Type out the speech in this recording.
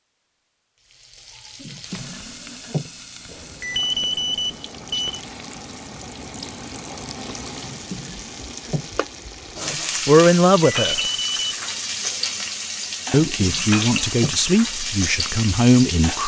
We're in love with her. So if you want to go to sleep, you should come home in